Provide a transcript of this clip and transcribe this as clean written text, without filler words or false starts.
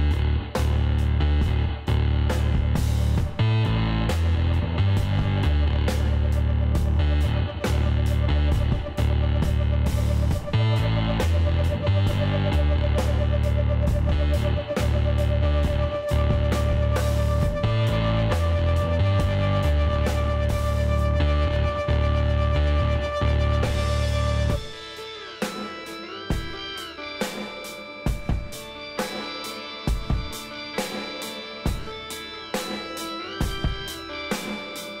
(no speech)